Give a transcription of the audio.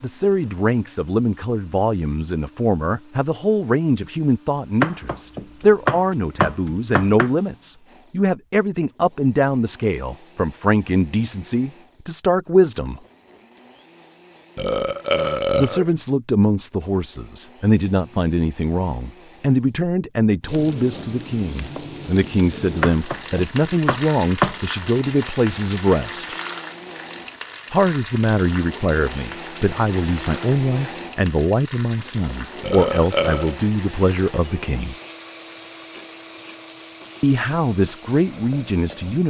The serried ranks of lemon-colored volumes in the former have the whole range of human thought and interest. There are no taboos and no limits. You have everything up and down the scale, from frank indecency to stark wisdom. The servants looked amongst the horses, and they did not find anything wrong. And they returned, and they told this to the king. And the king said to them that if nothing was wrong, they should go to their places of rest. Hard is the matter you require of me, but I will lose my own life and the life of my son, or else I will do the pleasure of the king. See how this great region is to unify